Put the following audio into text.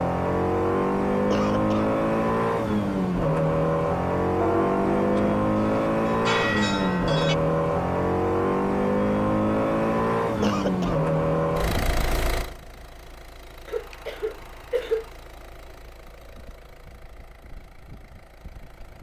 (no speech)